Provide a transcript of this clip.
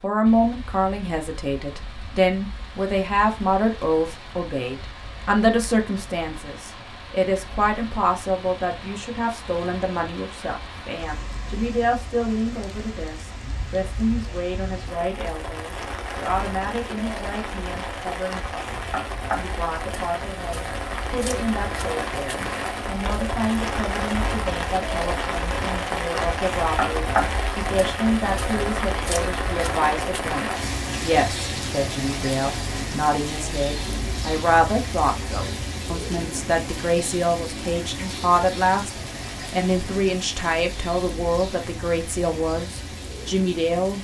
For a moment Carling hesitated, then, with a half-muttered oath, obeyed. "Under the circumstances, it is quite impossible that you should have stolen the money yourself." And Jimmie Dale still leaned over the desk, resting his weight on his right elbow, the automatic in his right hand covering he brought the parcel home, put it in that safe there, and notifying the president to prevent that telephone in fear of the robbery, he questioned that police headquarters be advised at once. "Yes," said Jimmie Dale, nodding his head. "I rather thought so." Announcements that the Gray Seal was caged and caught at last, and in 3-inch type tell the world that the Great Seal was. Jimmie Dale,